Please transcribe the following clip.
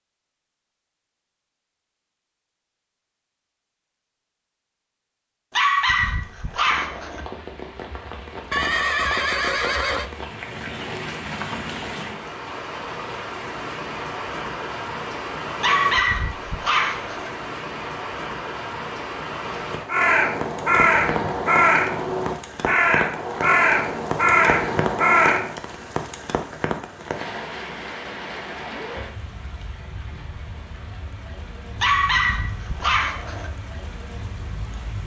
(no speech)